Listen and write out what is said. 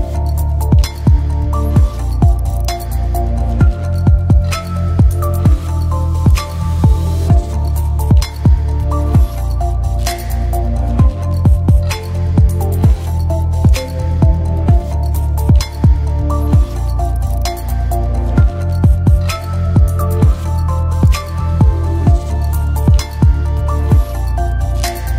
(no speech)